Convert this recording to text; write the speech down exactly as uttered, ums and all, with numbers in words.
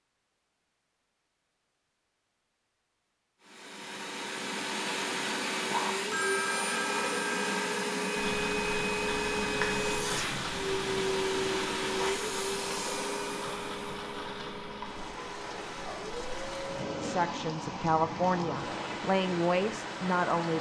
Sections of California, laying waste not only